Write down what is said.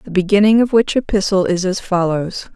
the beginning of which epistle is as follows.